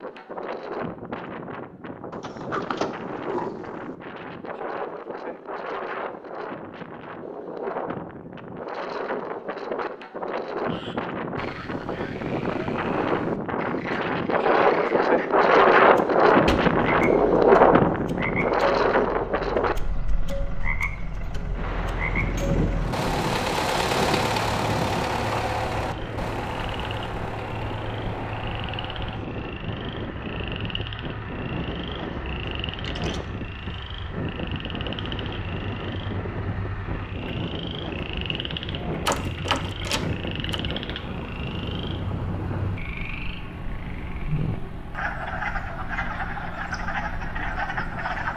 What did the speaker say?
(no speech)